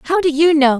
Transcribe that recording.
How do you know?